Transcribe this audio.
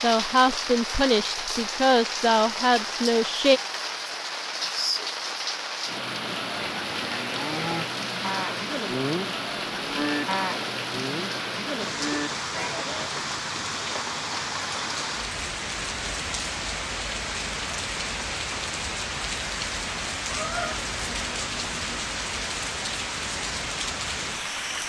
Thou hast been punished because thou hadst no shame.